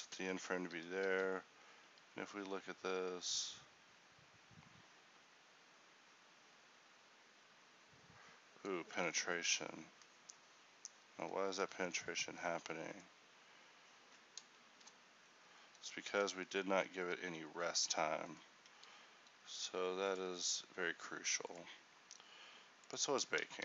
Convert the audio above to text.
the end frame to be there. And if we look at this, ooh, penetration. Now why is that penetration happening? It's because we did not give it any rest time. So that is very crucial. But so is baking.